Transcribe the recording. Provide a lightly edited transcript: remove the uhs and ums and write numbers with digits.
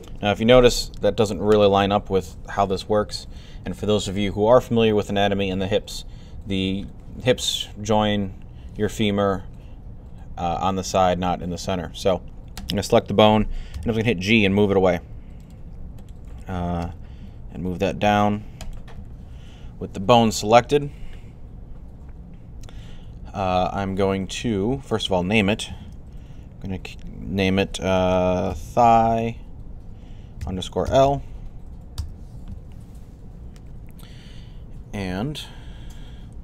Now, if you notice, that doesn't really line up with how this works. And for those of you who are familiar with anatomy and the hips join your femur on the side, not in the center. So I'm going to select the bone, and I'm going to hit G and move it away. And move that down with the bone selected. I'm going to, first of all, name it. I'm going to name it thigh _L. And